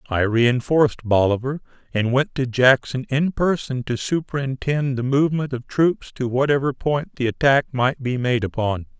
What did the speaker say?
I reinforced Bolivar and went to Jackson in person to superintend the movement of troops to whatever point the attack might be made upon.